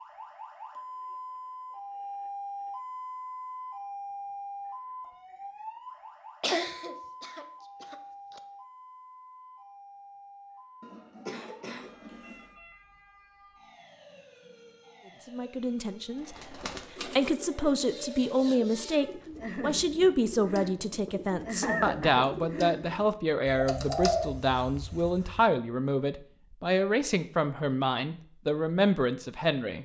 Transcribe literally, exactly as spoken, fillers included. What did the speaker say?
My good intentions, and could suppose it to be only a mistake, why should you be so ready to take offence? I not doubt but that the healthier air of the Bristol Downs will entirely remove it, by erasing from her mind the remembrance of Henry.